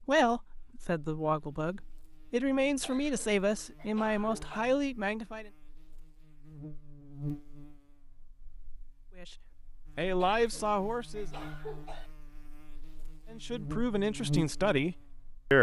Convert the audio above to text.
"Well," said the Wogglebug, "it remains for me to save us in my most highly magnified wish. A live sawhorse is and should prove an interesting study."